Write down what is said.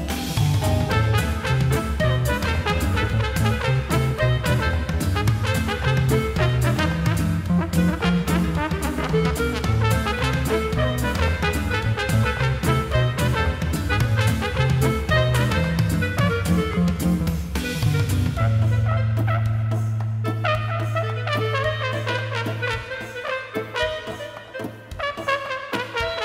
(no speech)